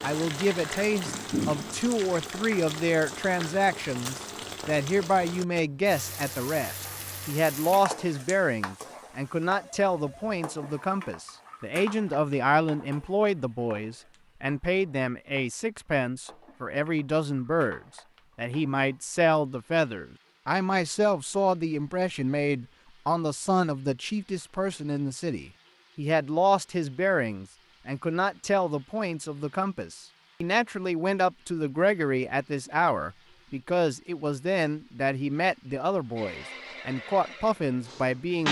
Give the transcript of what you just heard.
I will give a taste of 2 or 3 of their transactions, that hereby you may guess at the rest. He had lost his bearings, and could not tell the points of the compass. The agent of the island employed the boys, and paid them a 6d for every dozen birds, that he might sell the feathers. I myself saw the impression made on the son of the chiefest person in the city. He had lost his bearings, and could not tell the points of the compass. He naturally went up to the Gregory at this hour, because it was then that he met the other boys, and caught Puffins by being